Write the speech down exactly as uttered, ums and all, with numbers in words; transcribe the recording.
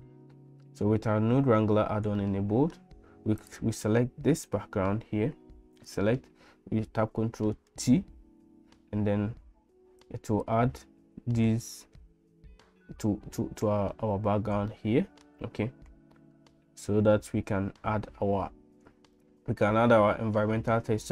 So with our Node Wrangler add-on enabled, we, we select this background here, select, we tap Control T, and then it will add these to to, to our, our background here. Okay, so that we can add our we can add our environmental texture